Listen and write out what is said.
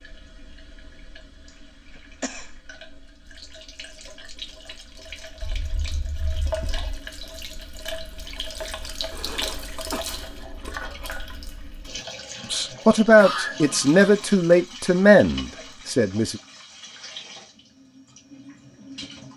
What about "It's never too late to mend," said Mrs.